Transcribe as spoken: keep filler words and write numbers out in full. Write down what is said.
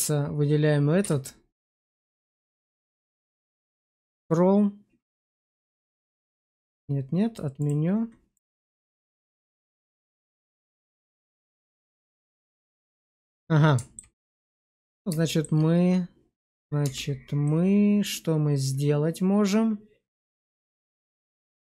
Выделяем этот. Scroll. Нет, нет, отменю. Ага. Значит, мы... Значит, мы... Что мы сделать можем?